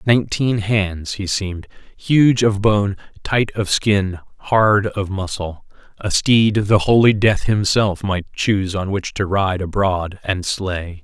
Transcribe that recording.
19 hands, he seemed, huge of bone, tight of skin, hard of muscle. A steed the holy Death himself might choose on which to ride abroad and slay.